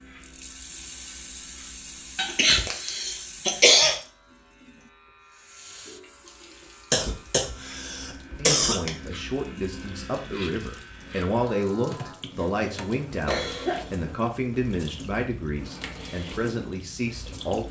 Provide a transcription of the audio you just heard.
Point a short distance up the river, and while they looked, the lights winked out, and the coughing diminished by degrees, and presently ceased altogether.